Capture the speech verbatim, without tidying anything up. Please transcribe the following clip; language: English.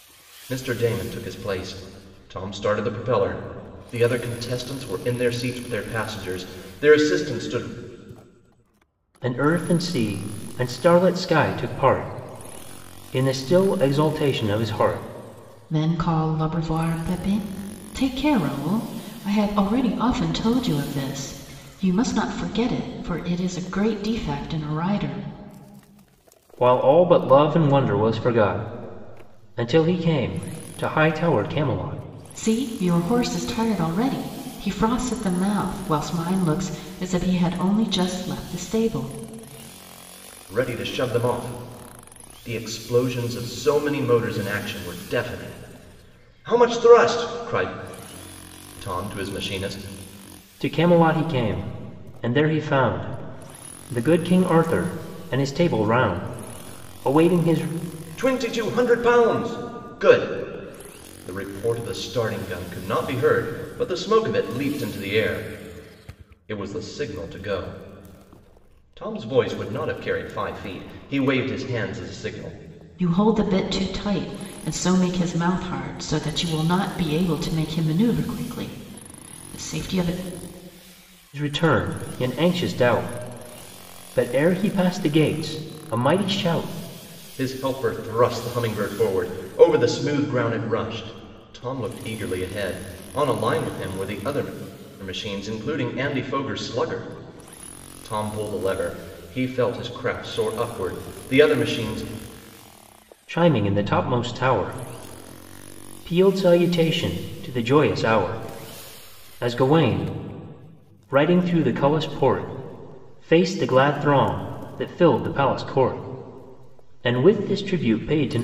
Mister Damon took his place. Tom started the propeller. The other contestants were in their seats with their passengers. Their assistants stood. And earth and sea and starlit sky took part in the still exaltation of his heart. Men call L'Abreuvoir Pepin. Take care, Raoul. I have already often told you of this. You must not forget it, for it is a great defect in a rider. While all but love and wonder was forgot, until he came to high-towered Camelot. See, your horse is tired already. He froths at the mouth, whilst mine looks as if he had only just left the stable. Ready to shove them off. The explosions of so many motors in action were deafening. "How much thrust?" cried Tom to his machinist. To Camelot he came, and there he found the good King Arthur and his table round, awaiting his... Twenty-two hundred pounds! Good! The report of the starting gun could not be heard, but the smoke of it leaped into the air. It was the signal to go. Tom's voice would not have carried five feet. He waved his hands as a signal. You hold the bit too tight, and so make his mouth hard, so that you will not be able to make him maneuver quickly. The safety of it... His return, in anxious doubt. But ere he passed the gates, a mighty shout. His helper thrust the Hummingbird forward. Over the smooth ground it rushed. Tom looked eagerly ahead. On a line with him were the other machines, including Andy Foger's Slugger. Tom pulled the lever. He felt his craft soar upward. The other machines, chiming in the topmost tower, pealed salutation to the joyous hour. As Gawain, riding through the Cullis port, faced the glad throng that filled the palace court, and with this tribute paid to